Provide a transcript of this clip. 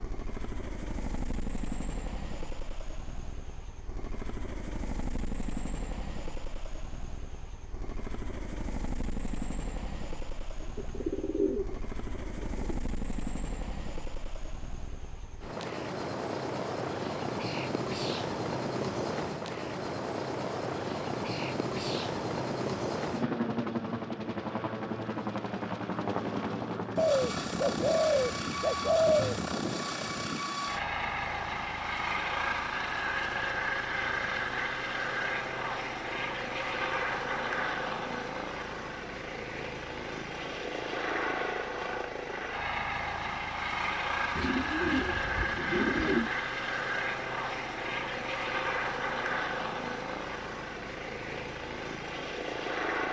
(no speech)